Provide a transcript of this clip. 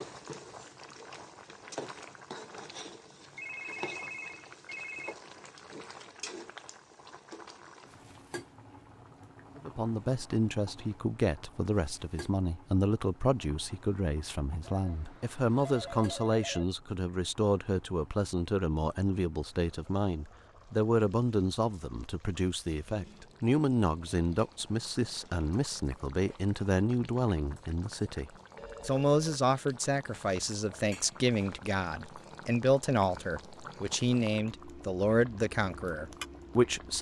Upon the best interest he could get for the rest of his money, and the little produce he could raise from his land. If her mother's consolations could have restored her to a pleasanter and more enviable state of mind, there were abundance of them to produce the effect. Newman Noggs inducts Mrs. and Miss Nickleby into their new dwelling in the city. So Moses offered sacrifices of thanksgiving to God, and built an altar, which he named the Lord the Conqueror, which